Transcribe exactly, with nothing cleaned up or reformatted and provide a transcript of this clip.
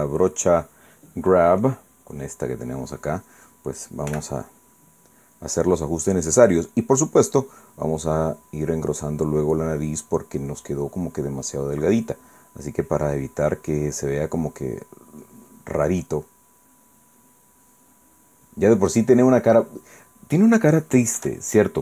La brocha grab, con esta que tenemos acá, pues vamos a hacer los ajustes necesarios. Y por supuesto vamos a ir engrosando luego la nariz porque nos quedó como que demasiado delgadita. Así que para evitar que se vea como que rarito. Ya de por sí tiene una cara, tiene una cara triste, ¿cierto?